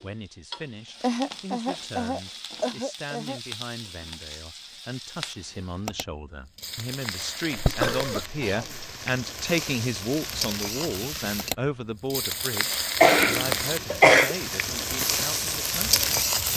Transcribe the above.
When it is finished, he has returned, is standing behind Vendale and touches him on the shoulder. Him in the street and on the pier, and taking his walks on the walls and over the border bridge, and I've heard him say that he's been out in the country.